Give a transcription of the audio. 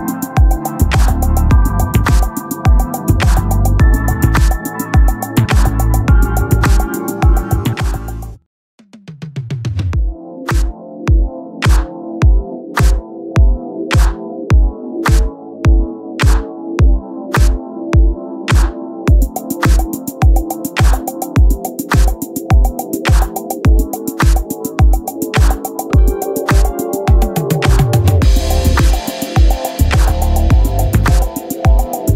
(no speech)